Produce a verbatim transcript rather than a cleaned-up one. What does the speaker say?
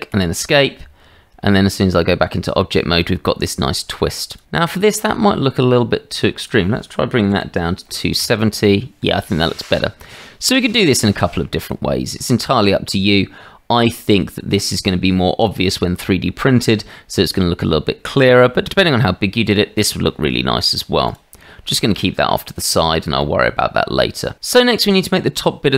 and then escape. And then as soon as I go back into object mode, we've got this nice twist. Now for this, that might look a little bit too extreme. Let's try bringing that down to two seventy. Yeah, I think that looks better. So we could do this in a couple of different ways. It's entirely up to you. I think that this is going to be more obvious when three D printed, so it's going to look a little bit clearer, but depending on how big you did it, this would look really nice as well. Just going to keep that off to the side and I'll worry about that later. So next we need to make the top bit of